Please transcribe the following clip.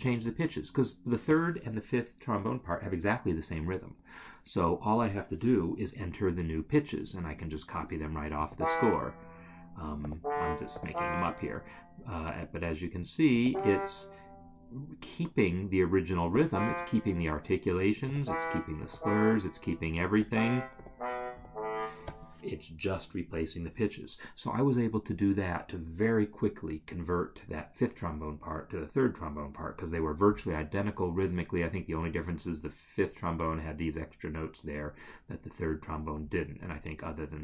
change the pitches, because the third and the fifth trombone part have exactly the same rhythm. So all I have to do is enter the new pitches, and I can just copy them right off the score. I'm just making them up here. But as you can see, it's keeping the original rhythm. It's keeping the articulations, it's keeping the slurs, it's keeping everything. It's just replacing the pitches. So I was able to do that to very quickly convert that fifth trombone part to the third trombone part, because they were virtually identical rhythmically. I think the only difference is the fifth trombone had these extra notes there that the third trombone didn't. And I think other than